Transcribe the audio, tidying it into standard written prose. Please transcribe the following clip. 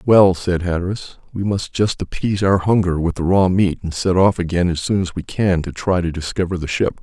"Well," said Hatteras, "we must just appease our hunger with the raw meat and set off again as soon as we can to try to discover the ship."